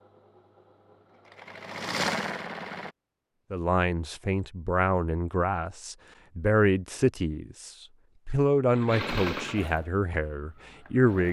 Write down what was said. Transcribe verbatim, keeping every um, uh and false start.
The lines faint brown in grass, buried cities. Pillowed on my coat she had her hair, earwig